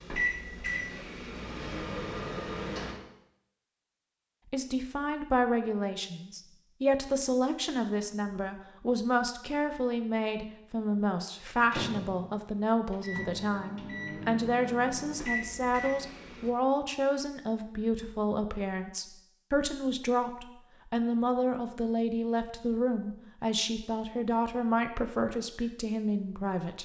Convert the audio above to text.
is defined by regulations, yet the selection of this number was most carefully made from the most fashionable of the nobles of the time, and their dresses and saddles were all chosen of beautiful appearance. The curtain was dropped, and the mother of the lady left the room, as she thought her daughter might prefer to speak to him in private.